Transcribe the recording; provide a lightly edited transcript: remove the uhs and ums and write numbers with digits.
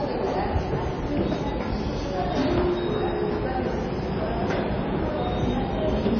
(no speech)